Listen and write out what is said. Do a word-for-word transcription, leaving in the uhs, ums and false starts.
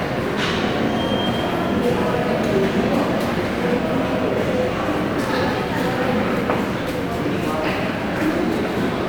(no speech)